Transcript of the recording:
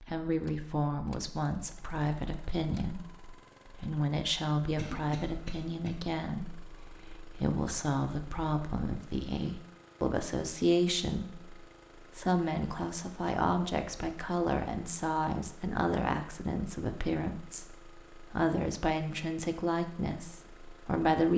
Every reform was once a private opinion, and when it shall be a private opinion again, it will solve the problem of the age of association. Some men classify objects by color and size and other accidents of appearance, others by intrinsic likeness, or by the